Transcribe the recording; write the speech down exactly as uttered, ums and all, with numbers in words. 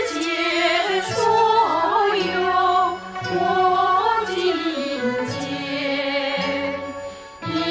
(no speech)